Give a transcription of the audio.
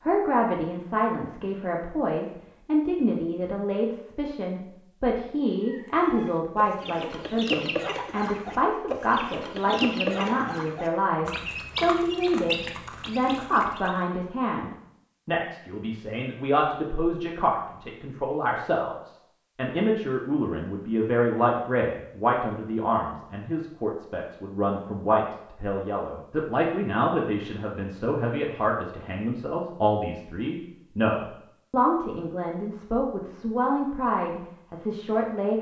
Her gravity and silence gave her a poise and dignity that allayed suspicion; but he and his old wife liked her children, and the spice of gossip lightened the monotony of their lives, so he waited, then coughed behind his hand. "Next you will be saying that we ought to depose Jaikark and take control ourselves." An immature Ulleran would be a very light gray, white under the arms, and his court specs would run from white to pale yellow. Is it likely now that they should have been so heavy at heart as to hang themselves, all these three? No. He belonged to England, and spoke with swelling pride as his short legs